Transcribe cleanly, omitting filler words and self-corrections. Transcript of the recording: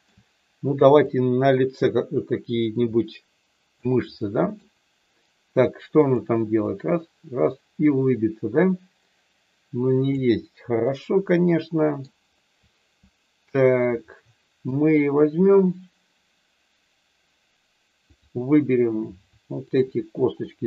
Ну, давайте на лице какие-нибудь мышцы, да? Так, что она там делает? Раз и улыбится, да? Ну, не есть хорошо, конечно. Так, мы возьмем, выберем вот эти косточки